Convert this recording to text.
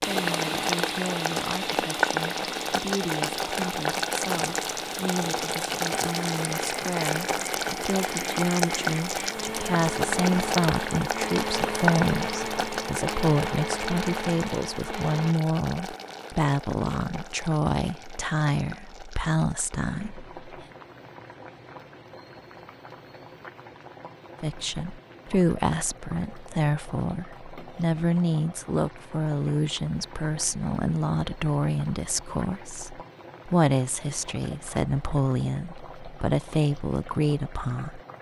interior architecture, the beauty of Clinton itself, limited to the straight line and square, appealed to geometry, which has the same thought in troops of forms, as a poet makes 20 fables with one moral. Babylon, Troy, Tyre, Palestine. Fiction. True aspirant, therefore, never needs look for illusions personal and laudatory in discourse. What is history, said Napoleon, but a fable agreed upon,